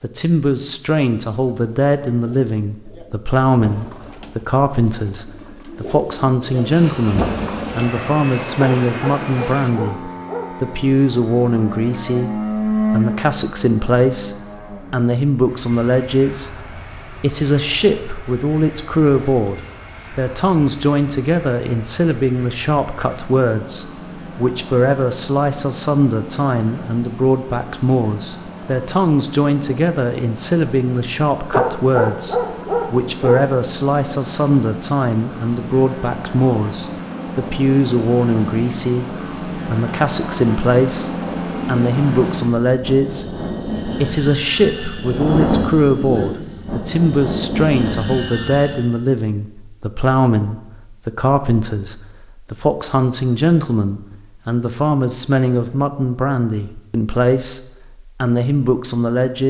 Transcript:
The timbers strain to hold the dead and the living, the ploughmen, the carpenters, the fox-hunting gentlemen, and the farmers smelling of mutton brandy. The pews are worn and greasy, and the cassocks in place, and the hymn books on the ledges. It is a ship with all its crew aboard, their tongues joined together in syllabing the sharp-cut words, which forever slice asunder time and the broad-backed moors. Their tongues joined together in syllabing the sharp-cut words, which forever slice asunder time and the broad-backed moors. The pews are worn and greasy, and the cassocks in place, and the hymn books on the ledges. It is a ship with all its crew aboard, the timbers strain to hold the dead and the living, the ploughmen, the carpenters, the fox-hunting gentlemen, and the farmers smelling of mutton brandy in place, and the hymn books on the ledges.